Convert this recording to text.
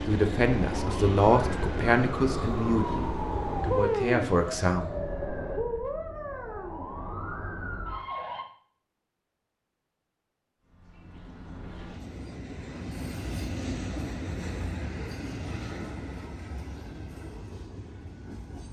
to defend us of the laws of Copernicus and Newton, to Voltaire for example.